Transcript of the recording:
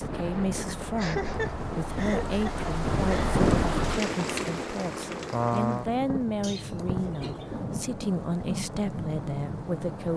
Okay, Mrs. Frank, with her apron quite full of kettles and pots, and then Mary Farina, sitting on a step ladder with a